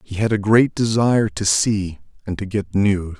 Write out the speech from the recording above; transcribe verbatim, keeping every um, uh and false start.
He had a great desire to see and to get new